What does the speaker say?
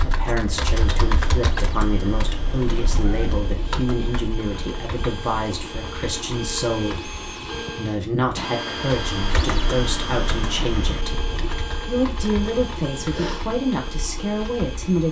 My parents chose to inflict upon me the most odious label that human ingenuity ever devised for a Christian soul, and I've not had courage enough to burst out and change it. Your dear little face would be quite enough to scare away a timid